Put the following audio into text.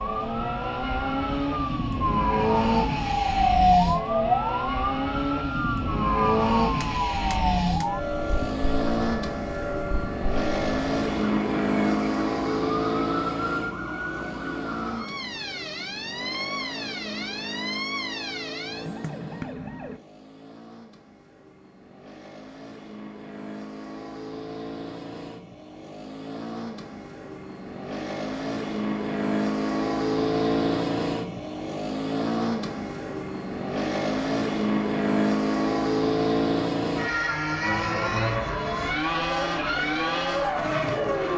(no speech)